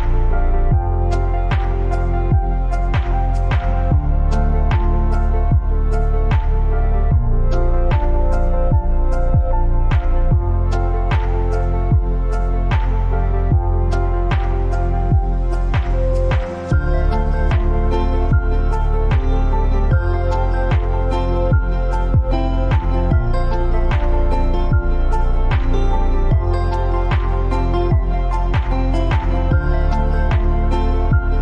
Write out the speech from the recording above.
(no speech)